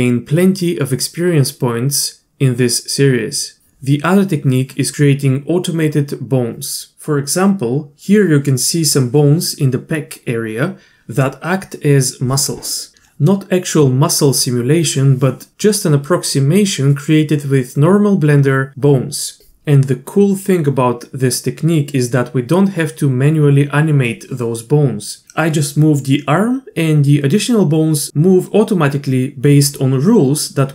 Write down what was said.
gain plenty of experience points in this series. The other technique is creating automated bones. For example, here you can see some bones in the pec area that act as muscles. Not actual muscle simulation, but just an approximation created with normal Blender bones. And the cool thing about this technique is that we don't have to manually animate those bones. I just move the arm and the additional bones move automatically based on rules that